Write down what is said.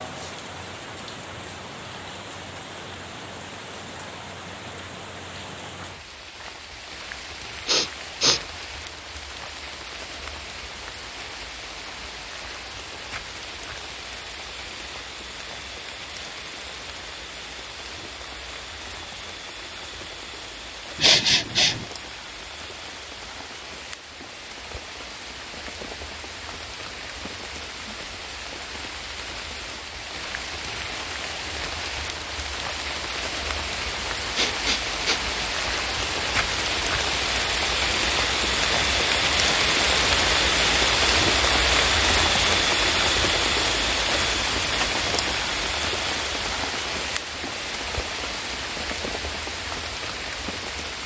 (no speech)